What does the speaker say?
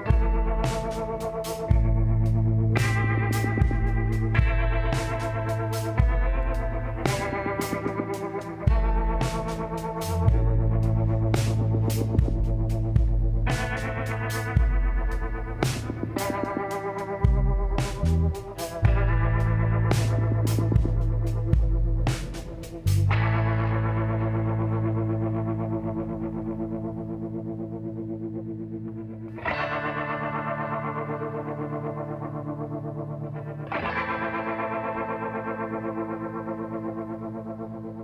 (no speech)